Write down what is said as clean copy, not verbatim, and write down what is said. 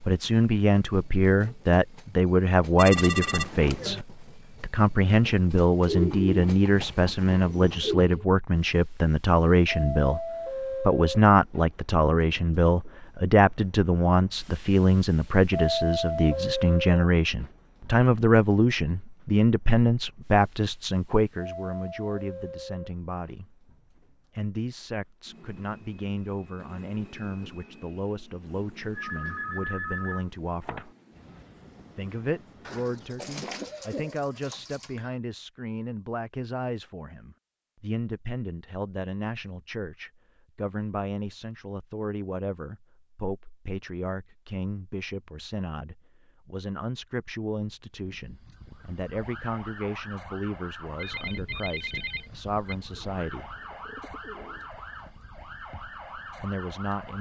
but it soon began to appear that they would have widely different fates. The Comprehension Bill was indeed a neater specimen of legislative workmanship than the Toleration Bill, but was not, like the Toleration Bill, adapted to the wants, the feelings, and the prejudices of the existing generation. At the time of the Revolution, the Independents, Baptists, and Quakers were a majority of the dissenting body, and these sects could not be gained over on any terms which the lowest of low churchmen would have been willing to offer. "Think of it?" roared Turkey. "I think I'll just step behind his screen and black his eyes for him." The Independent held that a national church, governed by any central authority whatever, pope, patriarch, king, bishop, or synod, was an unscriptural institution, and that every congregation of believers was, under Christ, a sovereign society, and there was not